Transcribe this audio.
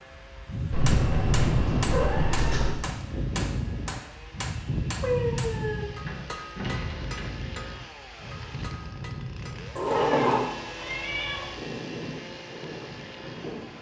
(no speech)